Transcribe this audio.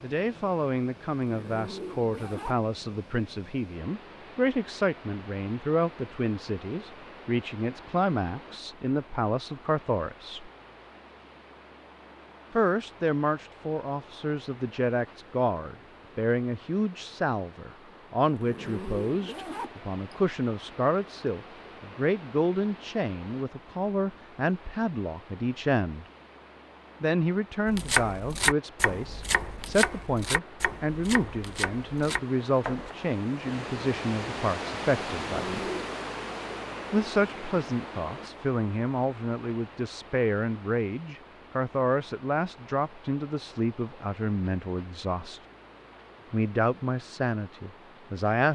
The day following the coming of Vascour to the palace of the Prince of Helium, great excitement reigned throughout the Twin Cities, reaching its climax in the palace of Carthoris. First, there marched 4 officers of the Jedak's guard, bearing a huge salver, on which reposed, upon a cushion of scarlet silk, a great golden chain with a collar and padlock at each end. Then he returned the dial to its place, set the pointer, and removed it again to note the resultant change in the position of the parts affected by it. With such pleasant thoughts filling him alternately with despair and rage, Carthoris at last dropped into the sleep of utter mental exhaustion. We doubt my sanity, as I ask